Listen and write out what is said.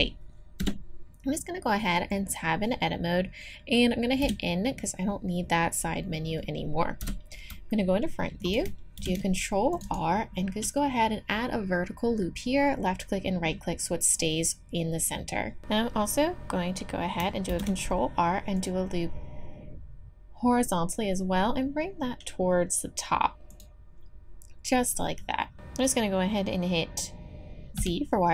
I'm just going to go ahead and tab in edit mode, and I'm going to hit N because I don't need that side menu anymore. I'm going to go into front view, do Control R, and just go ahead and add a vertical loop here, left click and right click so it stays in the center. And I'm also going to go ahead and do a Control R and do a loop horizontally as well and bring that towards the top, just like that. I'm just going to go ahead and hit Z for